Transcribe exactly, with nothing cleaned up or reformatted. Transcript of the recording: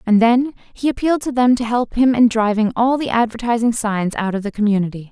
And then he appealed to them to help him in driving all the advertising signs out of the community.